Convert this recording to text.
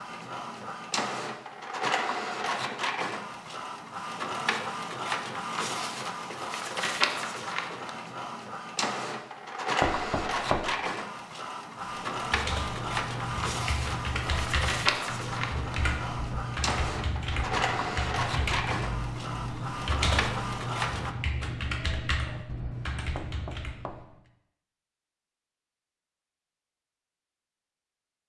(no speech)